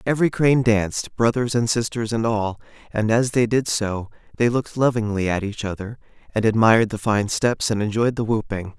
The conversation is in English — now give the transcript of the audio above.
Every crane danced, brothers and sisters and all, and as they did so, they looked lovingly at each other, and admired the fine steps and enjoyed the whooping.